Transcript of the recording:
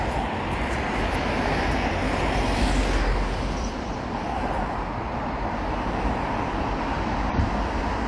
(no speech)